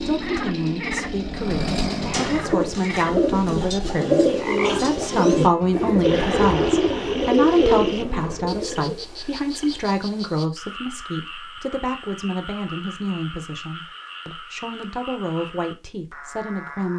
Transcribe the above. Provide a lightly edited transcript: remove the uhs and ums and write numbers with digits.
Still continuing his fleet career, the headless horseman galloped on over the prairie, Zeb Stump following only with his eyes, and not until he had passed out of sight, behind some straggling groves of mesquite, did the backwoodsman abandon his kneeling position, showing a double row of white teeth set in a grim